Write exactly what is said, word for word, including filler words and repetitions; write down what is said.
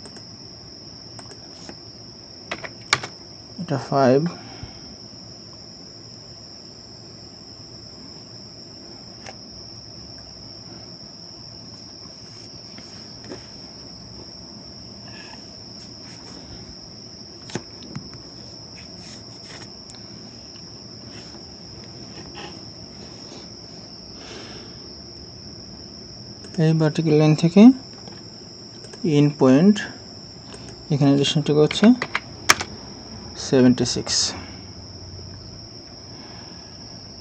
এটা ফাইভ এই vertical line থেকে ইন পয়েন্ট এখানে ডিস্টেন্সটা হচ্ছে সেভেন্টি সিক্স।